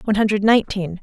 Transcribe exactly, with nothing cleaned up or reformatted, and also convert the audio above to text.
one hundred nineteen,